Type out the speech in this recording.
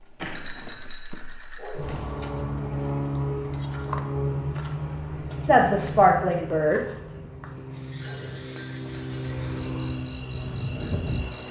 said the sparkling bird.